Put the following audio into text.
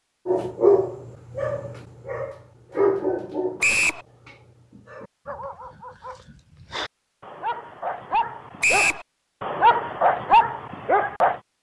(no speech)